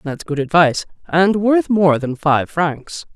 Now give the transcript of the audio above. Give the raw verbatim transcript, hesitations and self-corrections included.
That's good advice, and worth more than five francs.